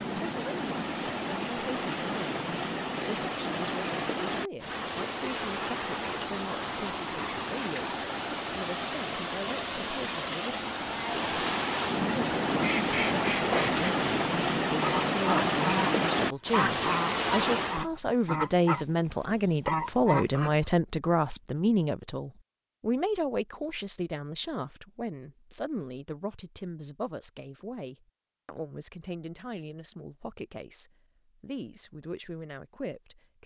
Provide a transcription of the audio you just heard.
I shall pass over the days of mental agony that followed in my attempt to grasp the meaning of it all. We made our way cautiously down the shaft, when, suddenly, the rotted timbers above us gave way. That one was contained entirely in a small pocket case. These, with which we were now equipped,